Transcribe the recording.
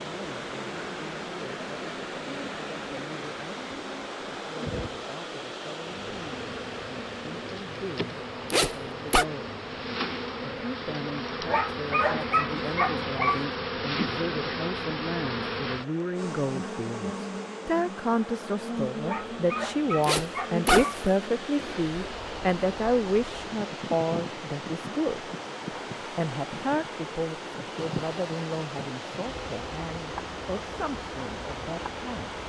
Tell Countess Rostova that she was and is perfectly free, and that I wish her all that is good. And have heard reports of your brother-in-law having sought her hand or something of that kind.